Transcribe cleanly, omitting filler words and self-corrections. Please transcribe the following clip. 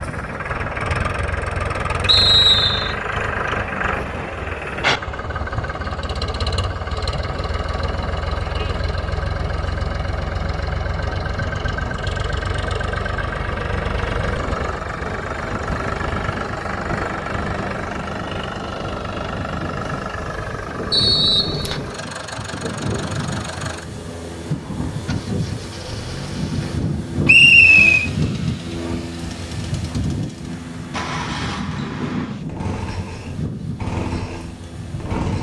(no speech)